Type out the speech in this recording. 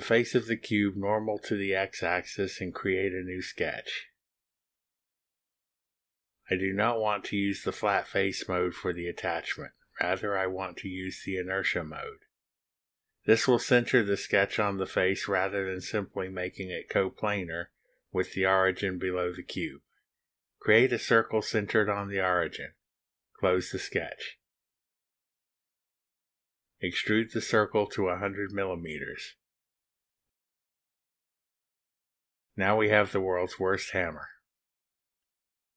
face of the cube normal to the x-axis and create a new sketch. I do not want to use the flat face mode for the attachment. Rather, I want to use the inertia mode. This will center the sketch on the face rather than simply making it coplanar with the origin below the cube. Create a circle centered on the origin. Close the sketch. Extrude the circle to 100 millimeters. Now we have the world's worst hammer.